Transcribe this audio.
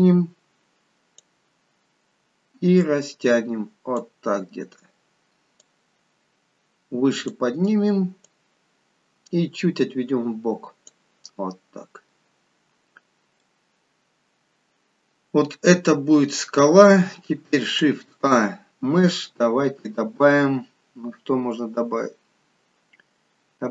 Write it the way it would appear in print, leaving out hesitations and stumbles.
и растянем вот так где-то. Выше поднимем и чуть отведем в бок. Вот так. Вот это будет скала. Теперь Shift-A, Mesh. Давайте добавим. Ну, что можно добавить?